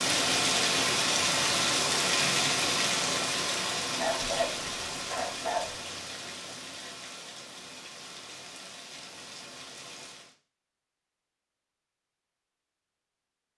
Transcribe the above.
(no speech)